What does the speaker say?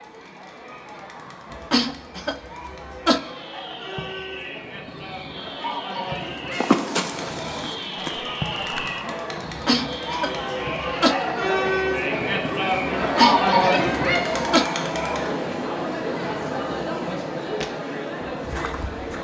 (no speech)